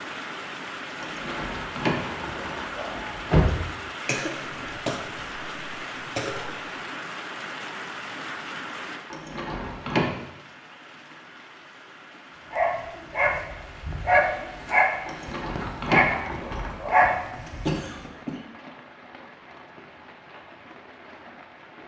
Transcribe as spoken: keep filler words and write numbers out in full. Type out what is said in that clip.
(no speech)